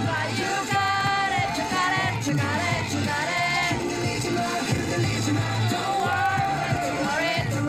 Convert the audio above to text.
(no speech)